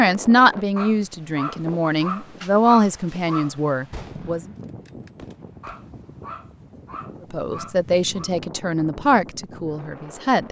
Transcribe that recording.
not being used to drink in the morning, though all his companions were, was proposed that they should take a turn in the park to cool Herbie's head.